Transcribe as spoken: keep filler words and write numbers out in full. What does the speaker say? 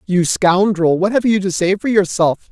You scoundrel, what have you to say for yourself?